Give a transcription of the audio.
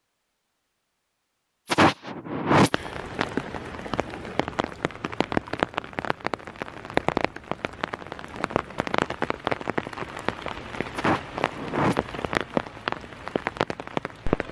(no speech)